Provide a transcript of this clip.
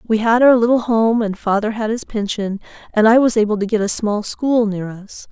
We had our little home and Father had his pension, and I was able to get a small school near us.